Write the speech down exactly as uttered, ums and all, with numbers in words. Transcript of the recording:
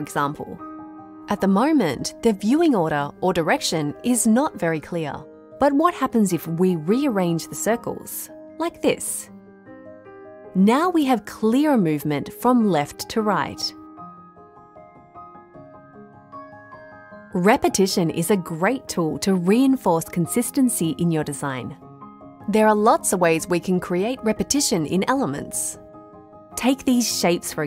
example. At the moment, the viewing order or direction is not very clear. But what happens if we rearrange the circles, like this? Now we have clearer movement from left to right. Repetition is a great tool to reinforce consistency in your design. There are lots of ways we can create repetition in elements. Take these shapes for